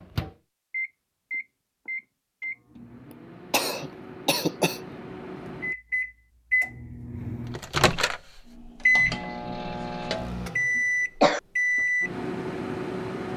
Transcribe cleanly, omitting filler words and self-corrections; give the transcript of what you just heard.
(no speech)